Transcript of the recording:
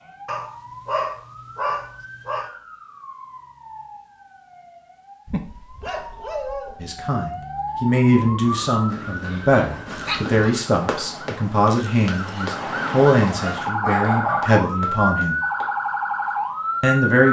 His kind. He may even do some of them better. But there he stops, a composite hand, his whole ancestry bearing heavily upon him. And the very